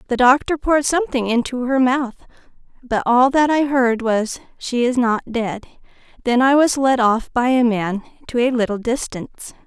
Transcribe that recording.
The doctor poured something into her mouth, but all that I heard was, "She is not dead." Then I was led off by a man to a little distance.